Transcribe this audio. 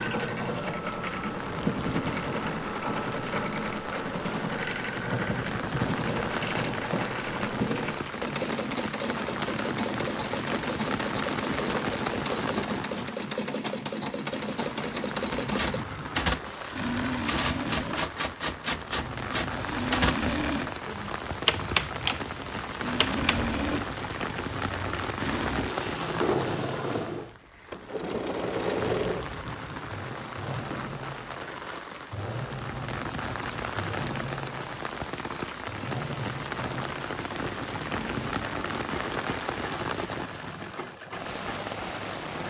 (no speech)